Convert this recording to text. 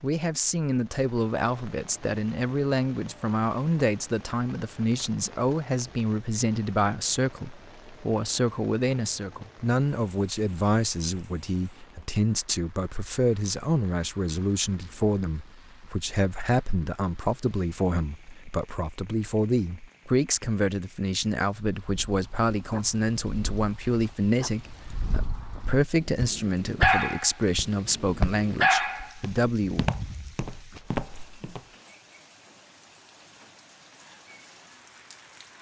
We have seen in the table of alphabets that in every language from our own day to the time of the Phoenicians, O has been represented by a circle, or a circle within a circle. None of which advises what he attends to, but preferred his own rash resolution before them, which have happened unprofitably for him, but profitably for thee. Greeks converted the Phoenician alphabet, which was partly consonantal, into one purely phonetic, a perfect instrument for the expression of spoken language. The W.